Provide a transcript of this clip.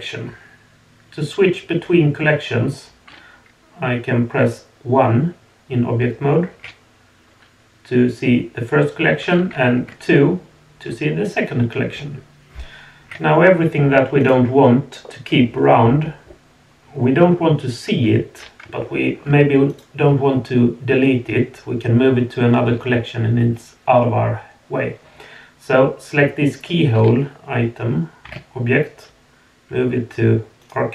To switch between collections, I can press 1 in object mode to see the first collection and 2 to see the second collection. Now everything that we don't want to keep around, we don't want to see it, but we maybe don't want to delete it, we can move it to another collection and it's out of our way. So select this keyhole item object, move it to